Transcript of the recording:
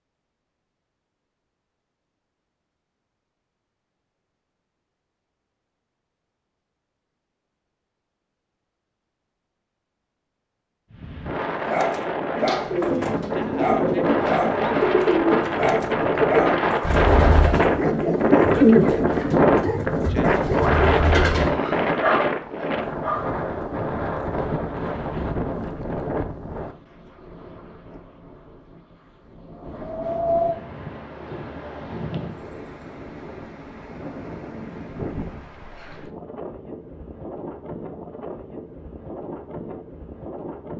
(no speech)